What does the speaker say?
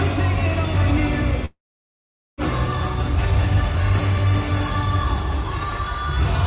(no speech)